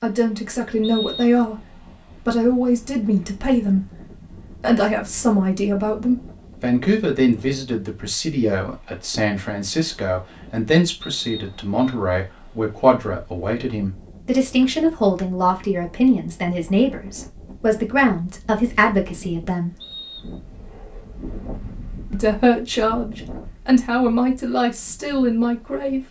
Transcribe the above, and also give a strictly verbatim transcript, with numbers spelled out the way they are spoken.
I don't exactly know what they are, but I always did mean to pay them, and I have some idea about them." Vancouver then visited the Presidio at San Francisco and thence proceeded to Monterey, where Quadra awaited him. The distinction of holding loftier opinions than his neighbors was the ground of his advocacy of them. "To her charge, and how am I to lie still in my grave?